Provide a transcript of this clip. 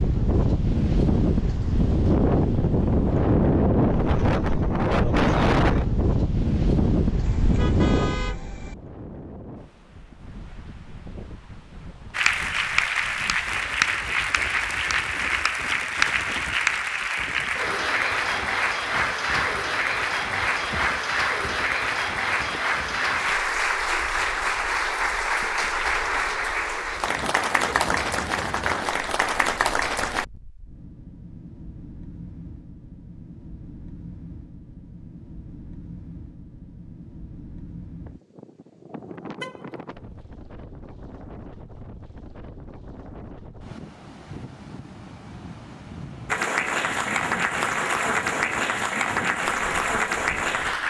(no speech)